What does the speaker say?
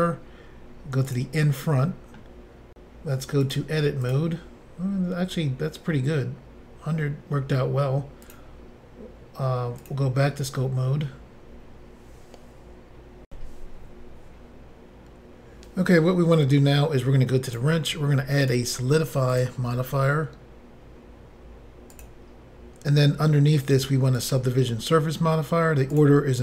Go to the in front. Let's go to edit mode. Actually, that's pretty good. 100 worked out well. We'll go back to scope mode. Okay, what we want to do now is we're going to go to the wrench. We're going to add a solidify modifier. And then underneath this, we want a subdivision surface modifier. The order is